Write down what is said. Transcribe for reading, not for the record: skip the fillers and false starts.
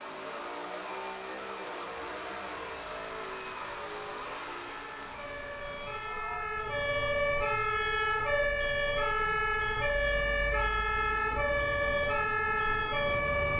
(no speech)